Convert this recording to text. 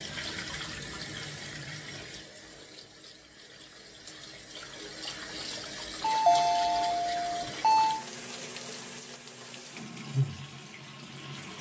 (no speech)